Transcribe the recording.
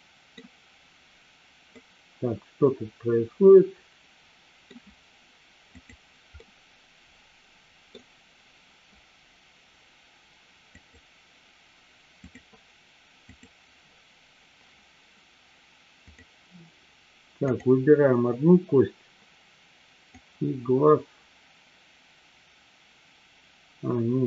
Так, что тут происходит? Так, выбираем одну кость и глаз. Нет.